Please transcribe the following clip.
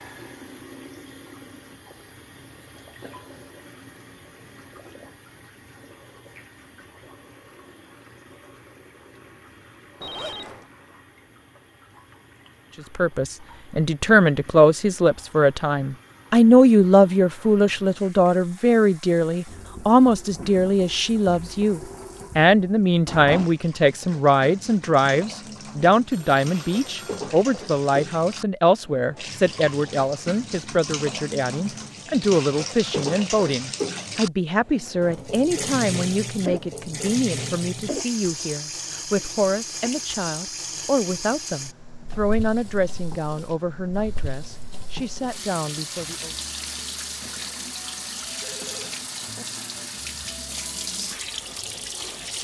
His purpose, and determined to close his lips for a time. I know you love your foolish little daughter very dearly, almost as dearly as she loves you. And in the meantime, we can take some rides and drives down to Diamond Beach, over to the lighthouse and elsewhere, said Edward Ellison, his brother Richard adding, and do a little fishing and boating. I'd be happy, sir, at any time when you can make it convenient for me to see you here, with Horace and the child, or without them. Throwing on a dressing gown over her nightdress, she sat down before the open.